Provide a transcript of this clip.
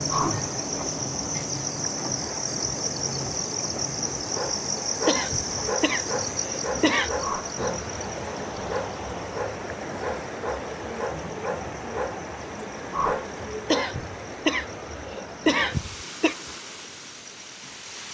(no speech)